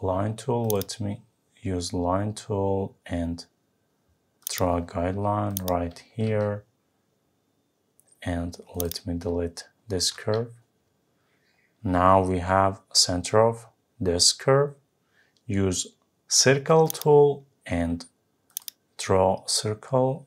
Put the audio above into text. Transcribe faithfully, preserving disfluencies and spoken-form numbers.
line tool. Let me use line tool and draw a guideline right here. And let me delete this curve. Now we have center of this curve. Use circle tool and draw circle